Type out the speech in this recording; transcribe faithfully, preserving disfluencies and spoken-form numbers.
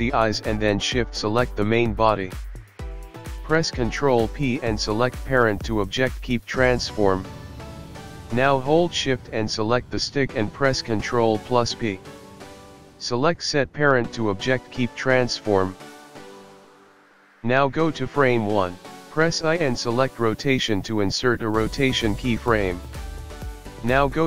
the eyes and then shift select the main body. Press control P and select parent to object keep transform. Now hold shift and select the stick and press control plus P. Select set parent to object keep transform. Now go to frame one, press I and select rotation to insert a rotation keyframe. Now go